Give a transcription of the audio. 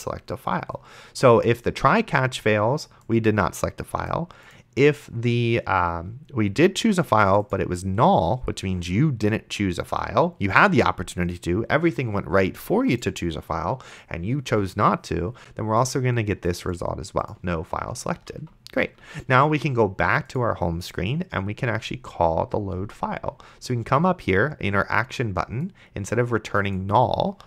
select a file. So if the try catch fails, we did not select a file. If we did choose a file, but it was null, which means you didn't choose a file, you had the opportunity to, everything went right for you to choose a file, and you chose not to, then we're also going to get this result as well, no file selected. Great. Now we can go back to our home screen and we can actually call the load file. So we can come up here in our action button, instead of returning null,